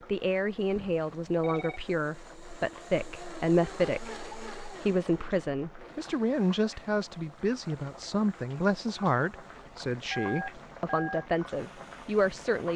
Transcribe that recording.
The air he inhaled was no longer pure, but thick and mephitic. He was in prison. Mr. Wren just has to be busy about something, bless his heart, said she. Up on the defensive. You are certainly